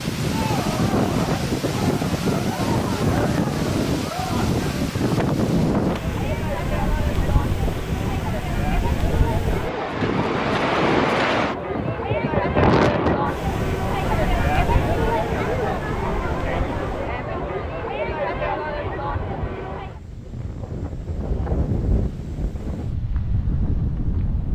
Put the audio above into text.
(no speech)